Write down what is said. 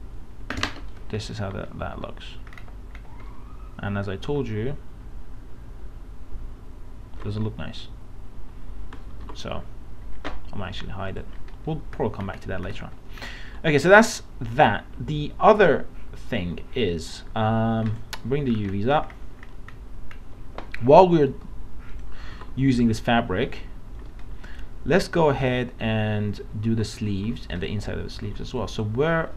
this is how that looks. And as I told you, it doesn't look nice. So I'm actually hide it. We'll probably come back to that later on. Okay, so that's that. The other thing is bring the UVs up. While we're using this fabric, let's go ahead and do the sleeves and the inside of the sleeves as well. So where